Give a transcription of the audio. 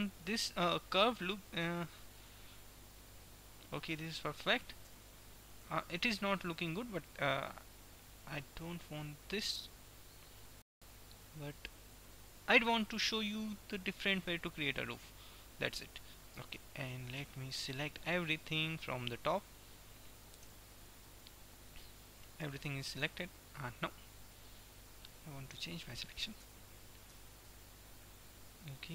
this curve look okay, this is perfect. It is not looking good, but I don't want this, but I'd want to show you the different way to create a roof. That's it. Okay, and let me select everything from the top. Everything is selected. No, I want to change my selection. Okay,